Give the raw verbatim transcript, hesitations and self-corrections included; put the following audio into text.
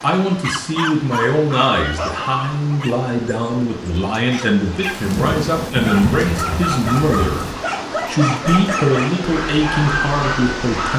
I want to see with my own eyes the hound lie down with the lion and the victim rise up and embrace his murderer. To beat her little aching heart with her